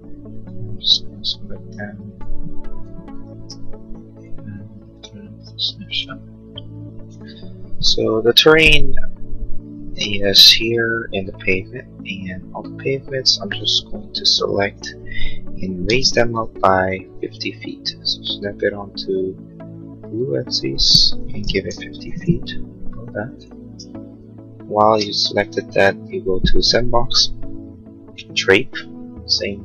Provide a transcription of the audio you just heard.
I'm just going to select them and turn the snapshot. So the terrain is here in the pavement, and all the pavements I'm just going to select and raise them up by 50 feet. So snap it onto blue axis and give it 50 feet. Like that. While you selected that, you go to sandbox, drape, same